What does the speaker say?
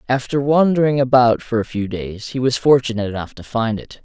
After wandering about for a few days, he was fortunate enough to find it.